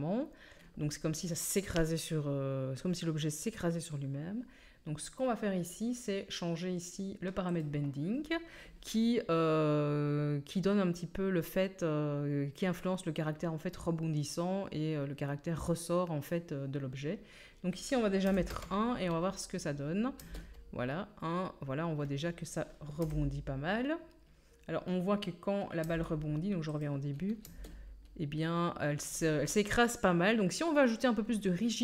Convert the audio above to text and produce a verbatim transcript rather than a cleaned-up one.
Donc c'est comme si ça s'écrasait sur, euh, c'est comme si l'objet s'écrasait sur lui-même. Donc ce qu'on va faire ici, c'est changer ici le paramètre bending qui, euh, qui donne un petit peu le fait, euh, qui influence le caractère en fait rebondissant et euh, le caractère ressort en fait euh, de l'objet. Donc ici on va déjà mettre un et on va voir ce que ça donne. Voilà, un, voilà, on voit déjà que ça rebondit pas mal. Alors on voit que quand la balle rebondit, donc je reviens au début, eh bien elle s'écrase pas mal. Donc si on va ajouter un peu plus de rigidité,